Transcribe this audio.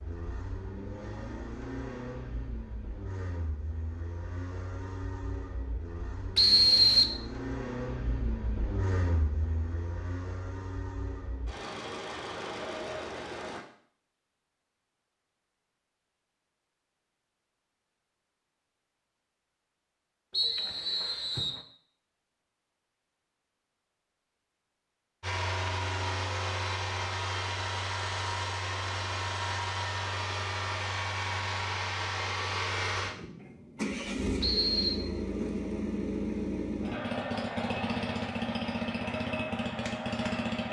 (no speech)